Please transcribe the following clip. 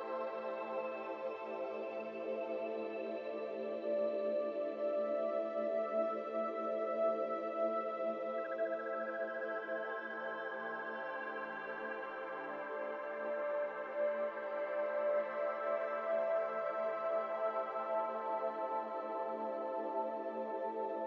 (no speech)